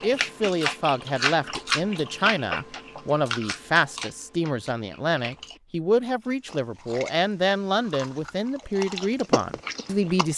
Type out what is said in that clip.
If Phileas Fogg had left in the China, one of the fastest steamers on the Atlantic, he would have reached Liverpool and then London within the period agreed upon. The be